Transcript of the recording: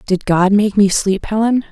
Did God make me sleep, Helen?